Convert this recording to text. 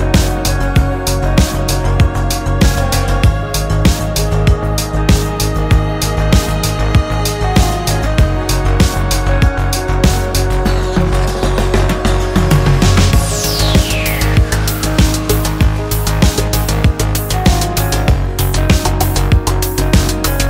(no speech)